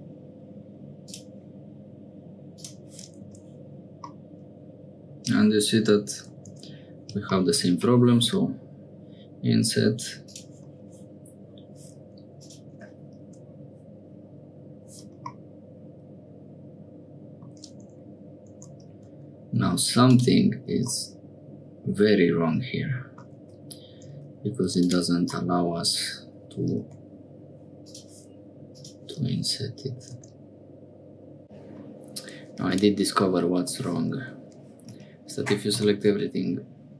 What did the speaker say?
And you see that we have the same problem, so insert now. Something is very wrong here because it doesn't allow us to insert it. Now I did discover what's wrong. Is that if you select everything